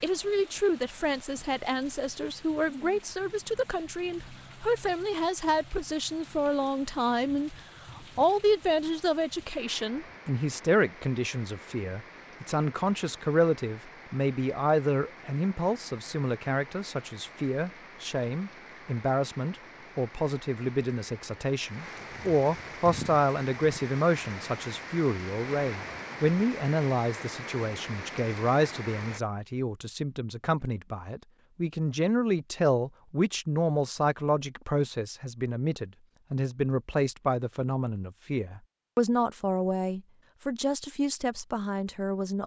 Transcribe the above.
It is really true that Francis had ancestors who were of great service to the country, and her family has had positions for a long time, and all the advantages of education. In hysteric conditions of fear, its unconscious correlative may be either an impulse of similar character, such as fear, shame, embarrassment, or positive libidinous excitation, or hostile and aggressive emotions such as fury or rage. When we analyze the situation which gave rise to the anxiety or to symptoms accompanied by it, we can generally tell which normal psychologic process has been omitted and has been replaced by the phenomenon of fear. Was not far away, for just a few steps behind her was an